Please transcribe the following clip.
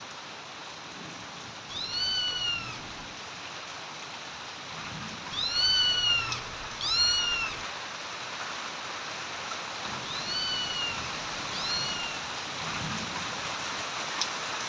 (no speech)